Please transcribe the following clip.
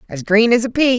As green as a pea.